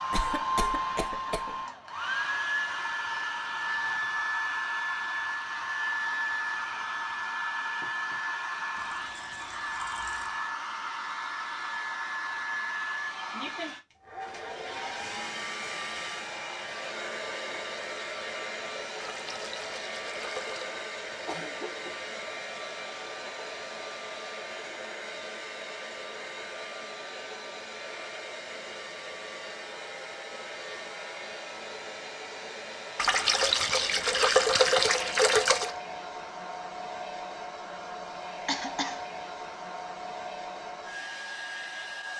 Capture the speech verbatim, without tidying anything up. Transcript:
You can.